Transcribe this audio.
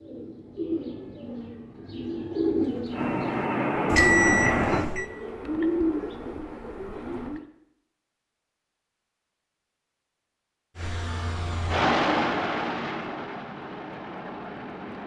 (no speech)